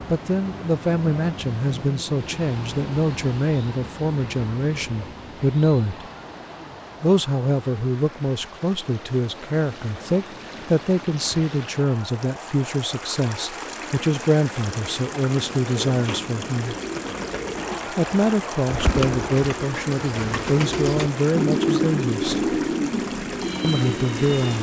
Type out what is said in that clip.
But then the family mansion has been so changed that no Germain of a former generation would know it. Those, however, who look most closely to his character think that they can see the germs of that future success which his grandfather so earnestly desires for him. At Manor Cross, during the greater portion of the year, things go on very much as they used. Marie de Virage.